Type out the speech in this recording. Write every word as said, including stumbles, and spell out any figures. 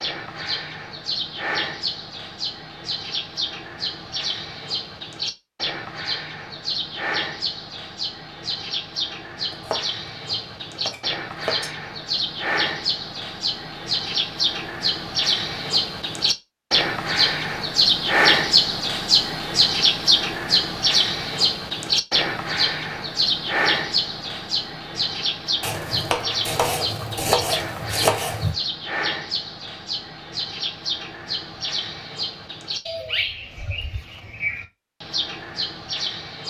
(no speech)